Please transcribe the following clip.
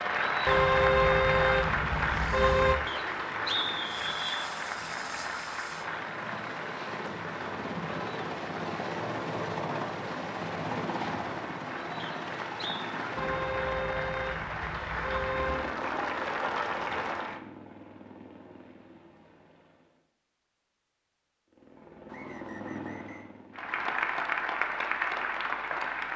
(no speech)